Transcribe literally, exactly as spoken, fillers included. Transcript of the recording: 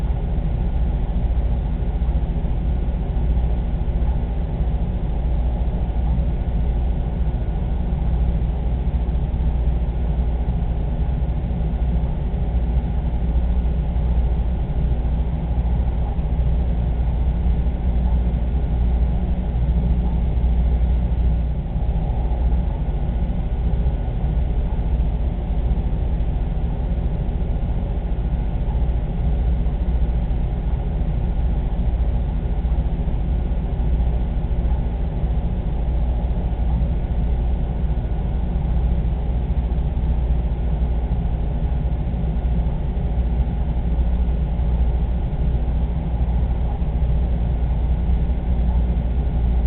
(no speech)